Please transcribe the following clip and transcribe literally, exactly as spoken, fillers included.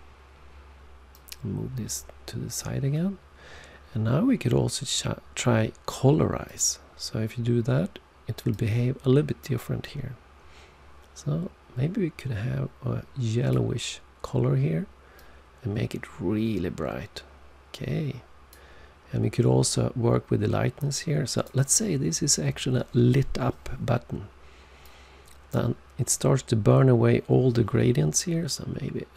Move this to the side again. And now we could also try colorize. So if you do that, it will behave a little bit different here. So maybe we could have a yellowish color here and make it really bright. Okay. And we could also work with the lightness here. So let's say this is actually a lit up button. Then it starts to burn away all the gradients here. So maybe